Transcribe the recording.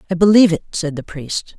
"I believe it," said the priest.